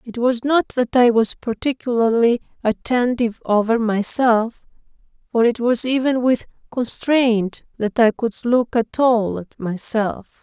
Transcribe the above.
It was not that I was particularly attentive over myself, for it was even with constraint that I could look at all at myself.